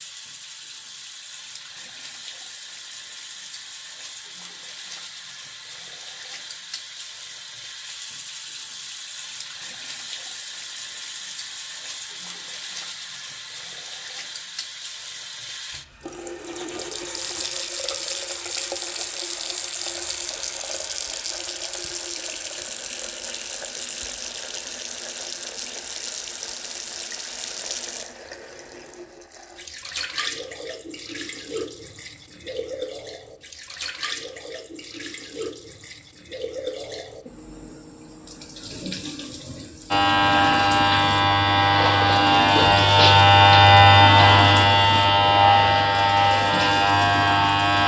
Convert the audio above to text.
(no speech)